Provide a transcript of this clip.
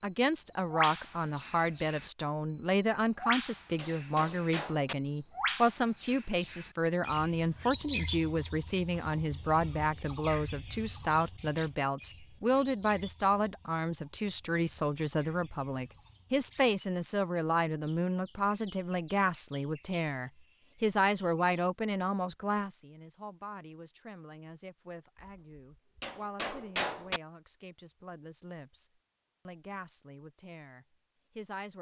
Against a rock on a hard bed of stone lay the unconscious figure of Marguerite Blakeney, while some few paces further on the unfortunate Jew was receiving on his broad back the blows of 2 stout leather belts, wielded by the stolid arms of 2 sturdy soldiers of the Republic. His face in the silvery light of the moon looked positively ghastly with terror. His eyes were wide open and almost glassy, and his whole body was trembling as if with ague, while a piteous wail escaped his bloodless lips. Ghastly with terror. His eyes were